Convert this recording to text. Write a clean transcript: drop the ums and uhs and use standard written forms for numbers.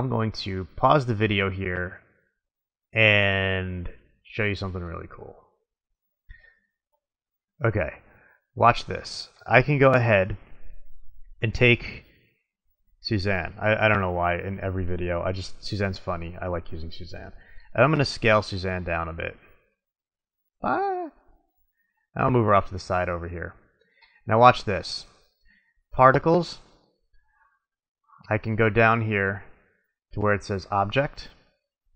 I'm going to pause the video here and show you something really cool. Okay, watch this. I can go ahead and take Suzanne. I don't know why in every video. Suzanne's funny. I like using Suzanne. And I'm going to scale Suzanne down a bit. I'll move her off to the side over here. Now watch this. Particles. I can go down here to where it says object.